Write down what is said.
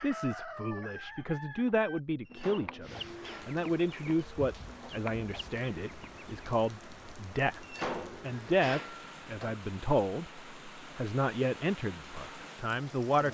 This is foolish, because to do that would be to kill each other, and that would introduce what, as I understand it, is called death. And death, as I've been told, has not yet entered the park. Times the water